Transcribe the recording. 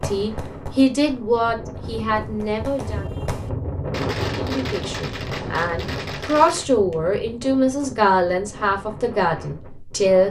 He did what he had never done in the picture and crossed over into Mrs. Garland's half of the garden till